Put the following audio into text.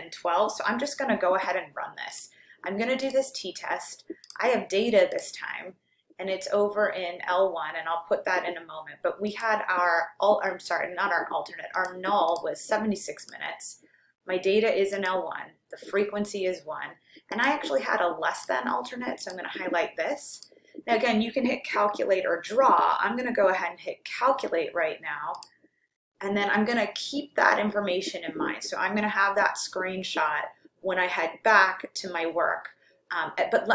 and 12. So I'm just going to go ahead and run this. I'm going to do this t-test. I have data this time, and it's over in L1, and I'll put that in a moment. But we had our null was 76 minutes. My data is in L1. The frequency is 1. And I actually had a less than alternate, so I'm going to highlight this. Now again, you can hit calculate or draw. I'm going to go ahead and hit calculate right now. And then I'm going to keep that information in mind. So I'm going to have that screenshot when I head back to my work. But